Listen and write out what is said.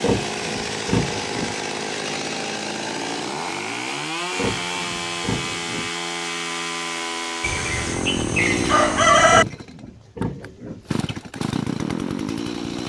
(no speech)